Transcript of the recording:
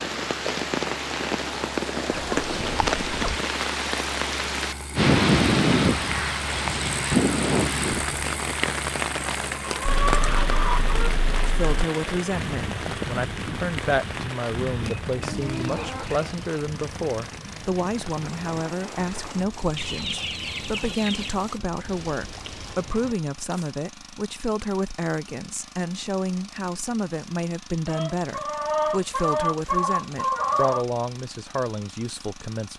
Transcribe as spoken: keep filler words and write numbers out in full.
Filter with resentment. When I turned back to my room, the place seemed much pleasanter than before. The wise woman, however, asked no questions, but began to talk about her work, approving of some of it, which filled her with arrogance, and showing how some of it might have been done better, which filled her with resentment. Brought along Missus Harling's useful commencement.